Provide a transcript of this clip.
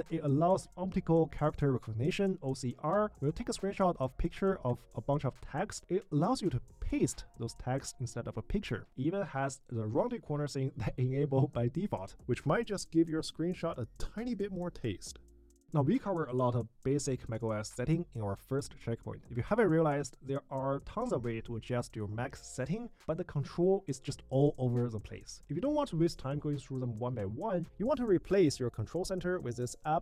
It allows optical character recognition, OCR. We'll take a screenshot of picture of a bunch of text. It allows you to paste those texts instead of a picture. It even has the rounded corner thing that enabled by default, which might just give your screenshot a tiny bit more taste. Now, we cover a lot of basic macOS setting in our first checkpoint. If you haven't realized, there are tons of ways to adjust your Mac setting, but the control is just all over the place. If you don't want to waste time going through them one by one, you want to replace your control center with this app